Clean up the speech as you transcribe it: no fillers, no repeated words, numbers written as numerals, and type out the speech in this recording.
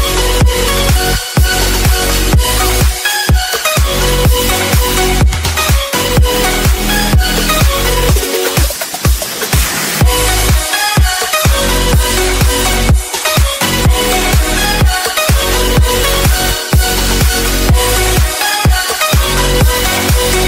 (no speech)